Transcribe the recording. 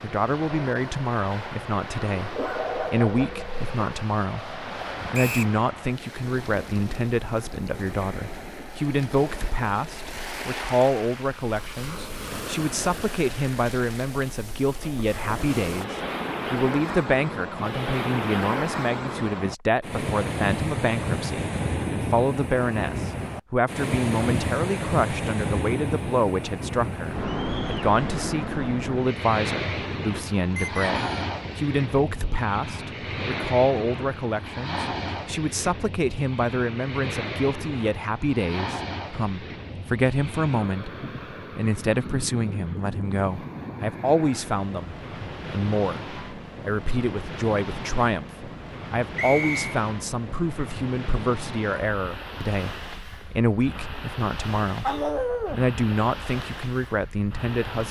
Your daughter will be married tomorrow, if not today. In a week, if not tomorrow. And I do not think you can regret the intended husband of your daughter. He would invoke the past, recall old recollections. She would supplicate him by the remembrance of guilty yet happy days. He will leave the banker contemplating the enormous magnitude of his debt before the phantom of bankruptcy, and follow the Baroness, who after being momentarily crushed under the weight of the blow which had struck her, had gone to seek her usual advisor, Lucienne Debray. He would invoke the past, recall old recollections. She would supplicate him by the remembrance of guilty yet happy days. Come, forget him for a moment, and instead of pursuing him, let him go. I have always found them, and more. I repeat it with joy, with triumph. I have always found some proof of human perversity or error today, in a week, if not tomorrow. And I do not think you can regret the intended husband